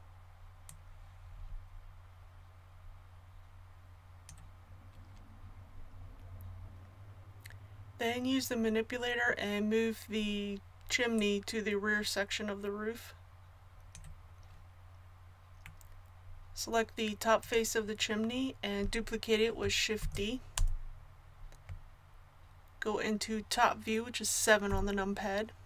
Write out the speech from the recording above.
Then use the manipulator and move the chimney to the rear section of the roof. Select the top face of the chimney and duplicate it with Shift D. Go into top view, which is 7 on the numpad.